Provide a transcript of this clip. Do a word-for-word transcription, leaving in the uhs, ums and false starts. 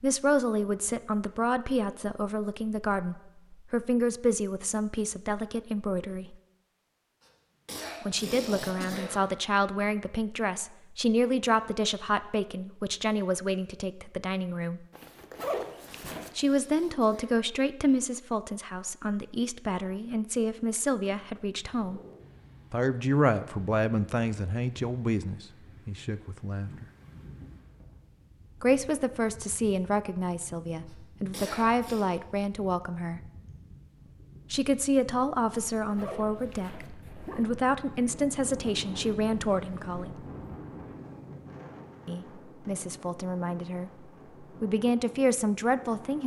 Miss Rosalie would sit on the broad piazza overlooking the garden, her fingers busy with some piece of delicate embroidery. When she did look around and saw the child wearing the pink dress, she nearly dropped the dish of hot bacon, which Jenny was waiting to take to the dining room. She was then told to go straight to Missus Fulton's house on the East Battery and see if Miss Sylvia had reached home. Served you right for blabbing things that ain't your business, he shook with laughter. Grace was the first to see and recognize Sylvia, and with a cry of delight ran to welcome her. She could see a tall officer on the forward deck, and without an instant's hesitation she ran toward him, calling. Missus Fulton reminded her. We began to fear some dreadful thing